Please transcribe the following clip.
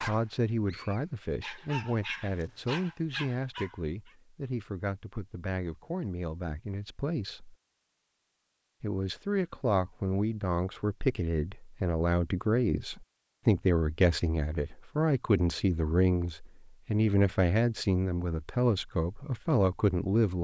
Pod said he would fry the fish, and went at it so enthusiastically that he forgot to put the bag of cornmeal back in its place. It was 3 o'clock when we donks were picketed and allowed to graze. I think they were guessing at it, for I couldn't see the rings, and even if I had seen them with a telescope, a fellow couldn't live